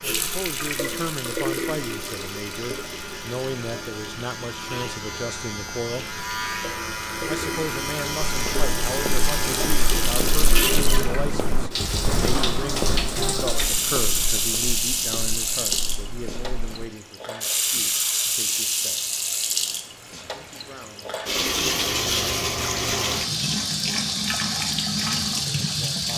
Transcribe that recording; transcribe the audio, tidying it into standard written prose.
I suppose you're determined upon fighting, said the Major, knowing that there was not much chance of adjusting the quarrel. I suppose a man mustn't fight however much as he without first receiving a license. Major Ringwood felt the curve because he knew deep down in his heart that he had only been waiting for some excuse to take this step. Brown.